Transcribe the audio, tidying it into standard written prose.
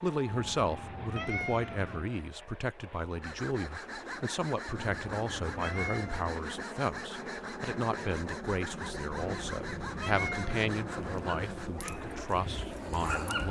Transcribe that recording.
Lily herself would have been quite at her ease, protected by Lady Julia, and somewhat protected also by her own powers of fence, had it not been that Grace was there also, to have a companion for her life whom she could trust, honor,